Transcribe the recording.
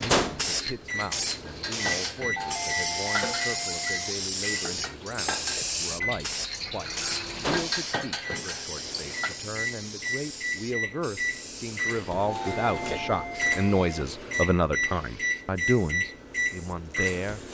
The pit's mouth and beam-all forces that had worn the circle of their daily labor into the ground were alight, white. Wheel could cease for a short space to turn, and the great wheel of Earth seemed to revolve without the shocks and noises of another time. Our doings, be one bare,